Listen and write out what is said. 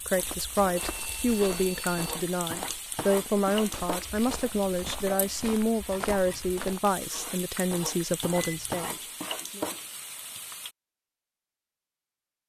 Craig describes, few will be inclined to deny, though for my own part I must acknowledge that I see more vulgarity than vice in the tendencies of the modern stage.